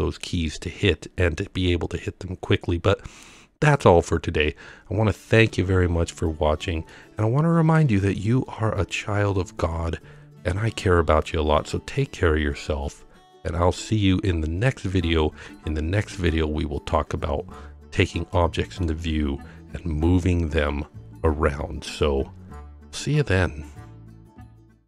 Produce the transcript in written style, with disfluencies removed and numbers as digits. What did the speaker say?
those keys to hit and to be able to hit them quickly. But that's all for today. I want to thank you very much for watching, and I want to remind you that you are a child of God, and I care about you a lot. So take care of yourself, and I'll see you in the next video. In the next video, we will talk about taking objects into view and moving them around. So see you then.